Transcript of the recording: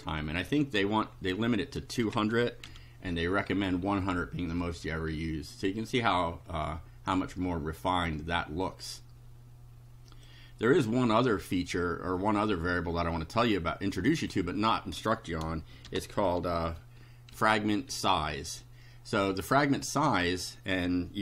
time, and I think they limit it to 200, and they recommend 100 being the most you ever use. So you can see how much more refined that looks. There is one other feature, or one other variable that I want to tell you about, introduce you to, but not instruct you on. It's called fragment size. So the fragment size, and